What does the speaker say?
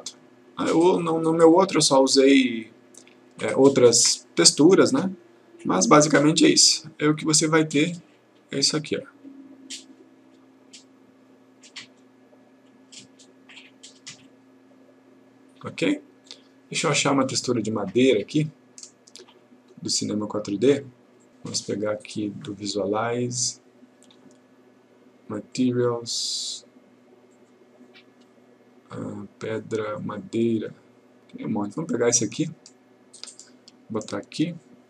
No meu outro eu só usei outras texturas, né? Mas basicamente é isso. O que você vai ter é isso aqui, ó. Ok? Deixa eu achar uma textura de madeira aqui, do Cinema 4D. Vamos pegar aqui do Visualize, Materials, pedra, madeira, tem um monte. Vamos pegar esse aqui, botar aqui,